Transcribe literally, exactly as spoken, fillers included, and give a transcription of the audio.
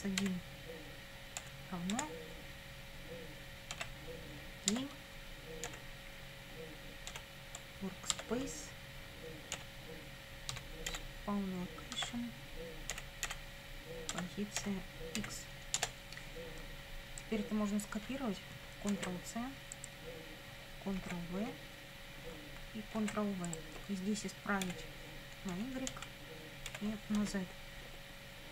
один равно и workspace spawn location позиция X. Теперь это можно скопировать. контрол-C, контрол-V и контрол-V. И здесь исправить на Y и на Z.